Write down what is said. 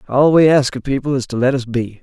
All we ask of people is to let us be.